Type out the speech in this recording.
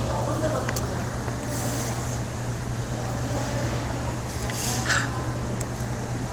(no speech)